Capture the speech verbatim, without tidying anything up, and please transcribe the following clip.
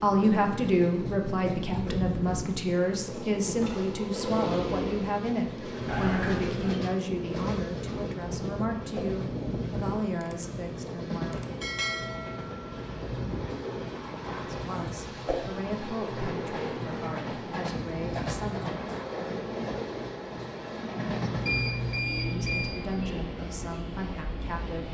"All you have to do," replied the captain of the musketeers, "is simply to swallow what you have in it, whenever the king does you the honour to address a remark to you." La Valliere is fixed and loyal. As it was, a ray of hope penetrated her heart as a ray of sunlight into the dungeon of some unhappy captive.